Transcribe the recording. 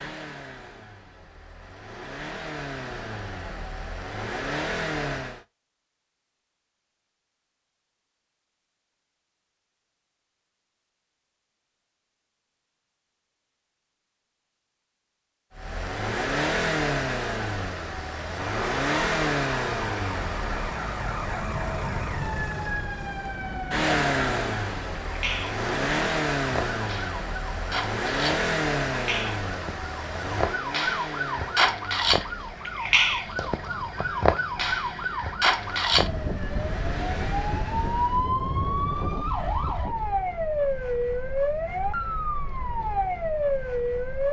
(no speech)